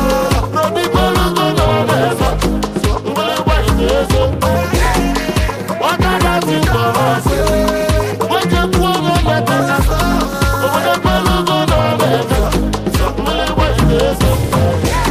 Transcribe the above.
(no speech)